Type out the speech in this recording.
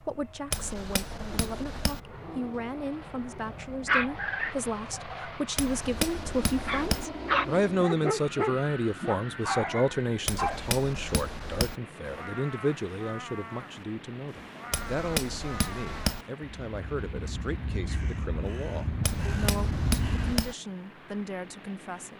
What would Jack say one day at 11 o'clock? He ran in from his bachelor's dinner, his last, which he was giving to a few friends. But I have known them in such a variety of forms, with such alternations of tall and short, dark and fair, that individually I should have much ado to know them. That always seemed to me, every time I heard of it, a straight case for the criminal law. No, the condition then dared to confess it.